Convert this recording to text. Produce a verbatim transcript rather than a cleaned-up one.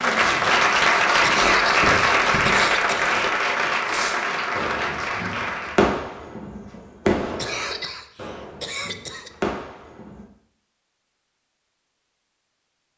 (no speech)